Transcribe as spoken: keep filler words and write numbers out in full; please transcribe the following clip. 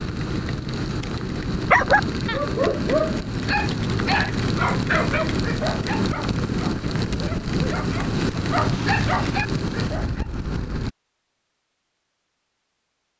(no speech)